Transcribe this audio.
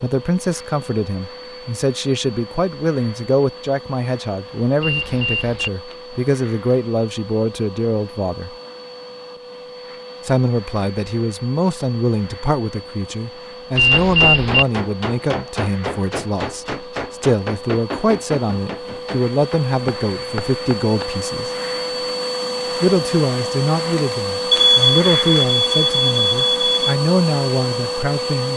But the princess comforted him, and said she should be quite willing to go with Jack my Hedgehog whenever he came to fetch her, because of the great love she bore to her dear old father. Simon replied that he was most unwilling to part with the creature, as no amount of money would make up to him for its loss. Still, if they were quite set on it, he would let them have the goat for 50 gold pieces. Little Two Eyes did not eat again, and Little Three Eyes said to the mother, "I know now why that proud thing